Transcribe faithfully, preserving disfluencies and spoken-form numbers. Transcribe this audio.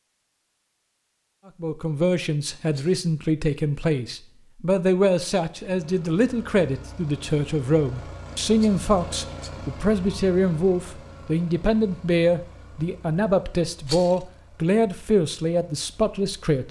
Remarkable conversions had recently taken place, but they were such as did little credit to the Church of Rome. Singing Fox, the Presbyterian Wolf, the Independent Bear, the Anabaptist Boar glared fiercely at the spotless Crit.